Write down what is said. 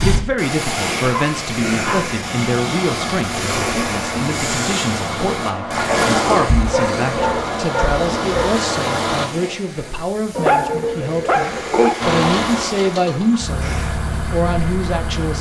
It is very difficult for events to be reflected in their real strength and completeness amid the conditions of court life, and far from the scene of action. Said Traddles, it was so, by virtue of the power of management he held for it, but I needn't say by whom so, or on whose actual